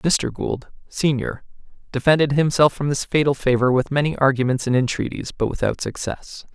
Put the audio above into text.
Mr. Gould, Sr., defended himself from this fatal favor with many arguments and entreaties, but without success.